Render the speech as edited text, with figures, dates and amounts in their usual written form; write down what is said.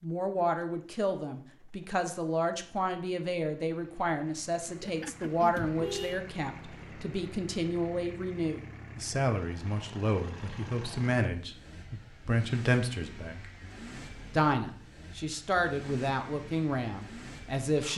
more water would kill them because the large quantity of air they require necessitates the water in which they are kept to be continually renewed. His salary is much lower, but he hopes to manage a branch of Dempster's Bank. Dinah. She started without looking round, as if she